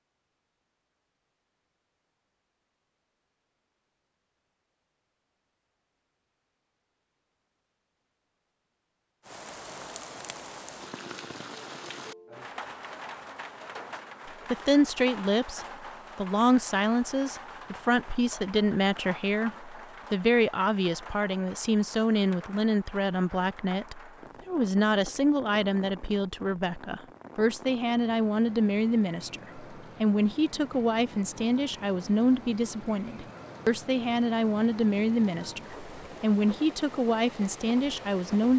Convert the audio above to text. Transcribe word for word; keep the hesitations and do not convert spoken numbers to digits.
The thin straight lips, the long silences, the front piece that didn't match her hair, the very obvious parting that seemed sewn in with linen thread on black net. There was not a single item that appealed to Rebecca. First they had it I wanted to marry the minister, and when he took a wife in Standish I was known to be disappointed. First they had it I wanted to marry the minister, and when he took a wife in Standish I was known